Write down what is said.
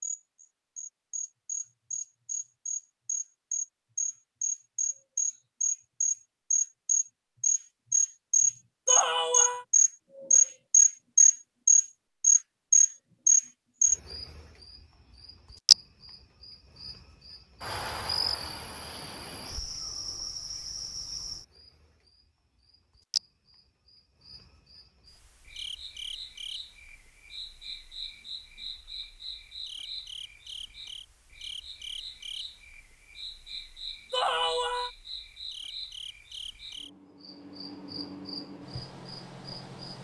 (no speech)